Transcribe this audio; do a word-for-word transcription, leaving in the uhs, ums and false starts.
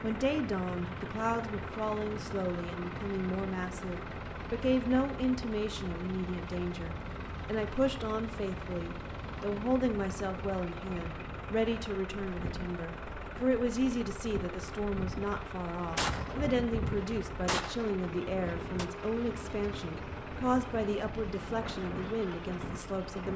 When day dawned, the clouds were crawling slowly and becoming more massive, but gave no intimation of immediate danger, and I pushed on faithfully, though holding myself well in hand, ready to return to the timber, for it was easy to see that the storm was not far off, evidently produced by the chilling of the air from its own expansion caused by the upward deflection of the wind against the slopes of the